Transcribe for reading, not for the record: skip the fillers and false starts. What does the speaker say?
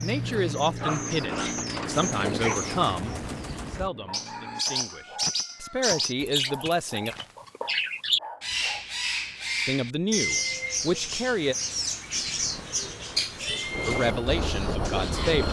Nature is often hidden, sometimes overcome, seldom extinguished. Prosperity is the blessing of the new, which carrieth a revelation of God's favor.